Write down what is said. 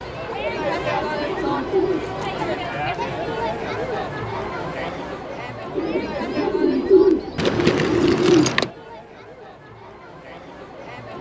(no speech)